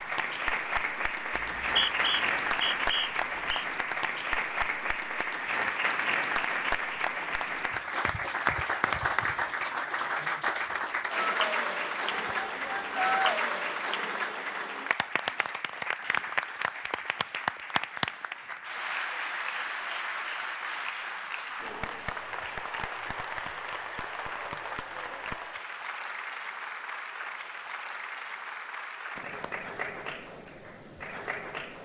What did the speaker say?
(no speech)